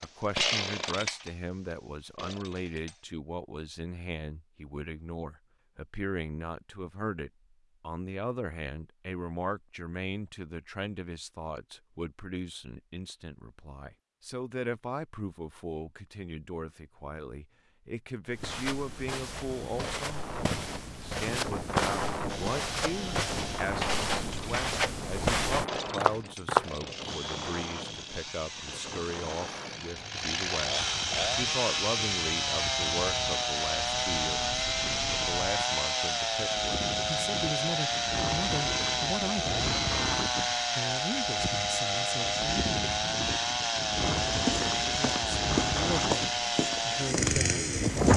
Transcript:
a question addressed to him that was unrelated to what was in hand he would ignore, appearing not to have heard it. On the other hand, a remark germane to the trend of his thoughts would produce an instant reply. So that if I prove a fool, continued Dorothy quietly, it convicts you of being a fool also? Stand without what, you? Asked Mrs. West, as he puffed clouds of smoke for the breeze to pick up and scurry off with to the west. He thought lovingly of the work of the last 2 years, of the last month of the Pipwood. He said to his mother, "Mother, what are they? They are angels, my son," said she.